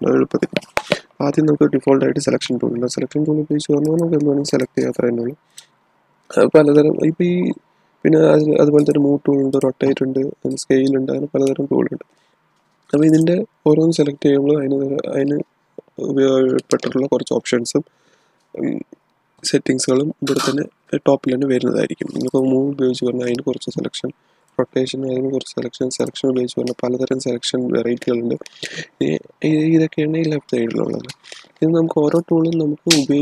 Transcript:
എളുപ്പത്തിൽ ആദ്യം നമുക്ക് ഡിഫോൾട്ടായിട്ട് സെലക്ഷൻ ടൂളുണ്ട്. സെലക്ഷൻ ടൂൾ ഉപയോഗിച്ച് പറഞ്ഞാൽ നമുക്ക് എന്തുവേണമെങ്കിൽ സെലക്ട് ചെയ്യാത്ര തന്നെയുള്ളൂ. പലതരം ഇപ്പോൾ ഈ പിന്നെ അതുപോലത്തെ ഒരു മൂവ് ടൂളുണ്ട്, റൊട്ടേറ്റ് ഉണ്ട്, സ്കെയിലുണ്ട്, അങ്ങനെ പലതരം ടൂളുണ്ട്. അപ്പോൾ ഇതിൻ്റെ ഓരോന്ന് സെലക്ട് ചെയ്യുമ്പോൾ അതിന് ഉപയോഗപ്പെട്ടിട്ടുള്ള കുറച്ച് ഓപ്ഷൻസും സെറ്റിങ്സുകളും ഇവിടെ തന്നെ ടോപ്പിൽ തന്നെ വരുന്നതായിരിക്കും. ഇപ്പോൾ മൂവ് ഉപയോഗിച്ച് പറഞ്ഞാൽ അതിന് കുറച്ച് സെലക്ഷൻ, റൊട്ടേഷൻ അതിന് കുറച്ച് സെലക്ഷൻ ഉപയോഗിച്ച് പറഞ്ഞാൽ പലതരം സെലക്ഷൻ വെറൈറ്റികളുണ്ട്. ഇതൊക്കെയാണ് ഈ ലെഫ്റ്റ് സൈഡിലുള്ളത്. ഇത് നമുക്ക് ഓരോ ടൂളും നമുക്ക്